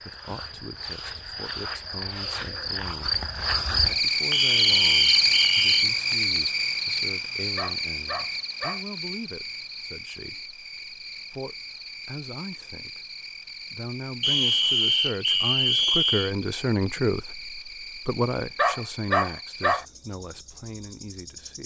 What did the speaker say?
It ought to exist for its own sake alone, but before very long it has been fused to serve alien ends. I well believe it, said she, for, as I think, thou now bringest to the search eyes quicker in discerning truth. But what I shall say next is no less plain and easy to see.